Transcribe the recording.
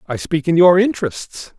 I speak in your interests.